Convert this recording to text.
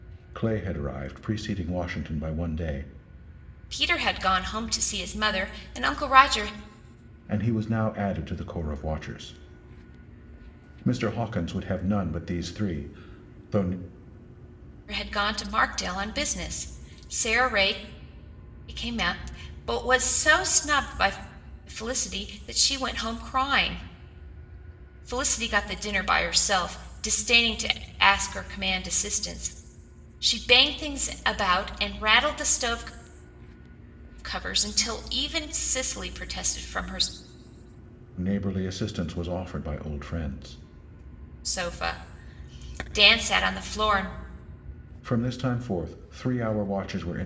Clay had arrived, preceding Washington by 1 day. Peter had gone home to see his mother, and Uncle Roger... And he was now added to the corps of watchers. Mr. Hawkins would have none but these 3, though... had gone to Markdale on business. Sarah Ray came out, but was so snubbed by Felicity that she went home crying. Felicity got the dinner by herself, disdaining to ask or command assistance. She banged things about and rattled the stove covers until even Cicely protested from her neighborly assistance was offered by old friends. Sofa. Dan sat on the floor and... From this time forth, 3-hour watches were